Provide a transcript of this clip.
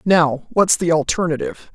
Now, what's the alternative?